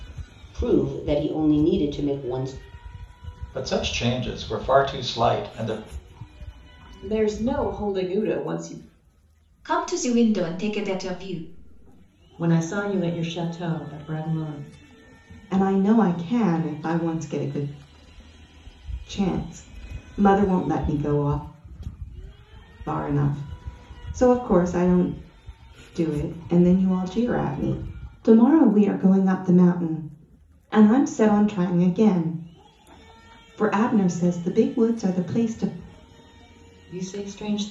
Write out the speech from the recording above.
prove that he only needed to make one... But such changes were far too slight, and there's no holding Udo once you... Come to the window and take a better view. When I saw you at your chateau at Bragelonne. And I know I can if I once get a good chance. Mother won't let me go off far enough. So of course I don't do it, and then you all jeer at me. Tomorrow we are going up the mountain, and I'm set on trying again. For Abner says the big woods are the place to... You say strange